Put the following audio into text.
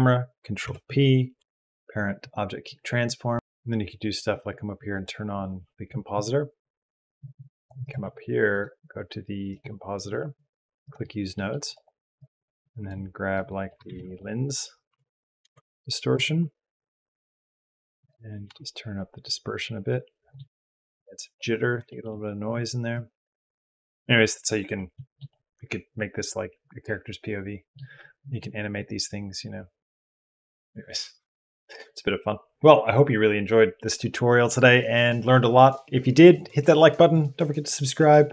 camera, Control P, parent object key transform. And then you can do stuff like come up here and turn on the compositor. Come up here, go to the compositor, click use nodes, and then grab like the lens distortion and just turn up the dispersion a bit. Add some jitter to get a little bit of noise in there. Anyways, that's how you could make this like a character's POV. You can animate these things, you know. Anyways, it's a bit of fun. Well, I hope you really enjoyed this tutorial today and learned a lot. If you did, hit that like button. Don't forget to subscribe.